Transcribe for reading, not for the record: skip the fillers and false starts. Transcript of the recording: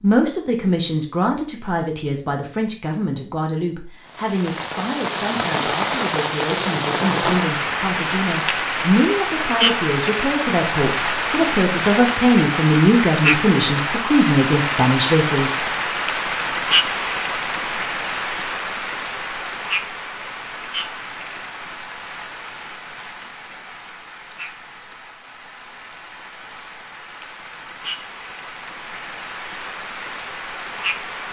Most of the commissions granted to privateers by the French government of Guadeloupe having expired sometime after the declaration of the independence of Cartagena, many of the privateers returned to that port for the purpose of obtaining from the new government commissions for cruising against Spanish vessels.